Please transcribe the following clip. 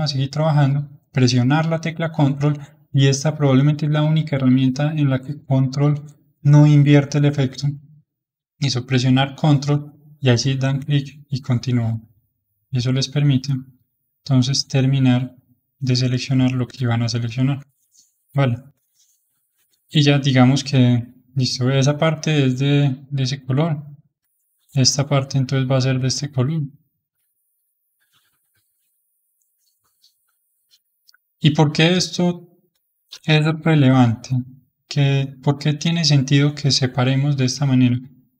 a seguir trabajando, presionar la tecla Control, y esta probablemente es la única herramienta en la que Control no invierte el efecto. Eso, presionar Control y así dan clic y continúan. Eso les permite entonces terminar de seleccionar lo que iban a seleccionar. Vale. Y ya digamos que listo, esa parte es de ese color. Esta parte entonces va a ser de este color. ¿Y por qué esto es relevante? ¿Por qué tiene sentido que separemos de esta manera?